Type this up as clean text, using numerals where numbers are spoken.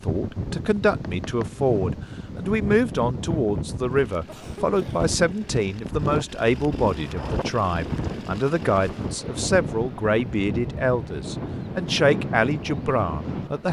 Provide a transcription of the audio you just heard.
thought to conduct me to a ford, and we moved on towards the river, followed by 17 of the most able-bodied of the tribe, under the guidance of several grey-bearded elders, and Sheikh Ali Jubran at the